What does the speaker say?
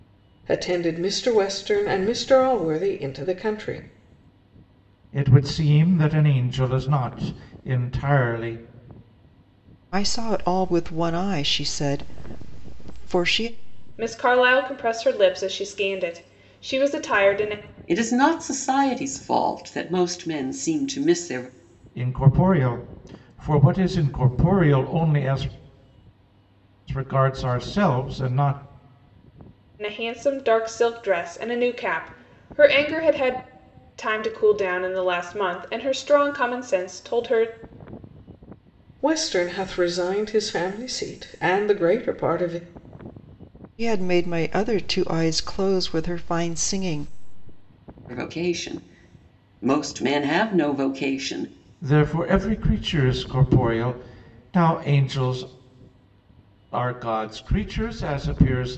attended Mr. Western and Mr. Allworthy into the country. It would seem that an angel is not entirely... I saw it all with one eye, she said, for she... Miss Carlyle compressed her lips as she scanned it. She was attired in a... It is not society's fault that most men seem to miss their... Incorporeal. For what is incorporeal only as regards ourselves and not... In a handsome dark silk dress and a new cap. Her anger had had time to cool down in the last month, and her strong common sense told her... Western hath resigned his family seat, and the greater part of it. She had made my other two eyes close with her fine singing. Vocation. Most men have no vocation. Therefore every creature is corporeal. Now angels are God's creatures, as appears